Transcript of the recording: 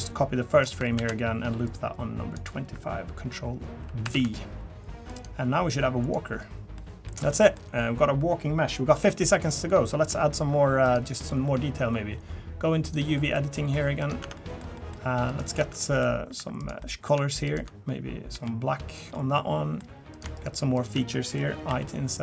Just copy the first frame here again and loop that on number 25, Control V. And now we should have a walker. That's it. We've got a walking mesh. We've got 50 seconds to go, so let's add some more, just some more detail maybe. Go into the UV editing here again. Let's get some colors here, maybe some black on that one. Get some more features here, height inset.